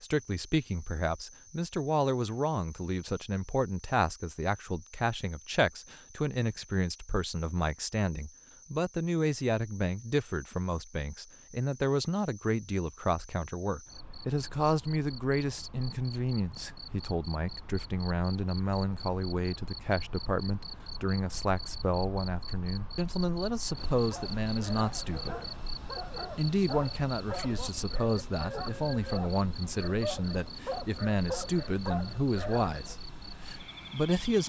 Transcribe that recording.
Strictly speaking, perhaps, Mr. Waller was wrong to leave such an important task as the actual cashing of checks to an inexperienced person of Mike's standing. But the New Asiatic Bank differed from most banks in that there was not a great deal of cross-counter work. "It has caused me the greatest inconvenience," he told Mike, drifting round in a melancholy way to the cash department during a slack spell one afternoon. "Gentlemen, let us suppose that man is not stupid. Indeed, one cannot refuse to suppose that, if only from the one consideration that if man is stupid, then who is wise? But if he is